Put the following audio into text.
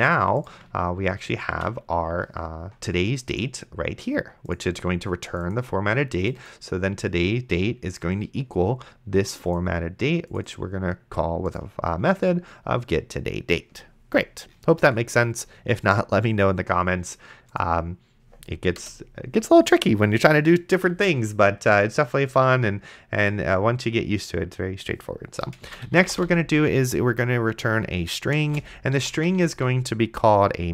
Now we actually have our today's date right here, which is going to return the formatted date. So then today's date is going to equal this formatted date, which we're going to call with a method of getTodayDate. Great. Hope that makes sense. If not, let me know in the comments. It gets a little tricky when you're trying to do different things, but it's definitely fun, and once you get used to it, it's very straightforward. So next we're going to do is we're going to return a string, and the string is going to be called a